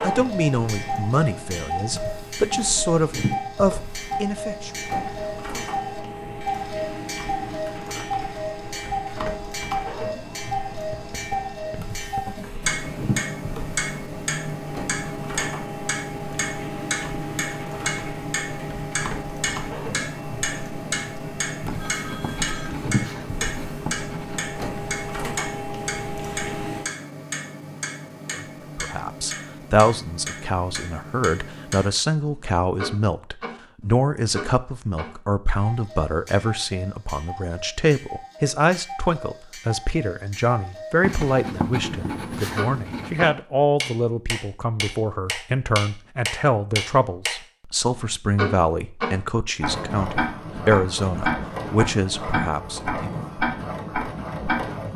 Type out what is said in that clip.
I don't mean only money failures, but just sort of ineffectual. Thousands of cows in a herd, not a single cow is milked, nor is a cup of milk or a pound of butter ever seen upon the ranch table. His eyes twinkled as Peter and Johnny very politely wished him good morning. She had all the little people come before her in turn and tell their troubles. Sulphur Spring Valley in Cochise County, Arizona, which is perhaps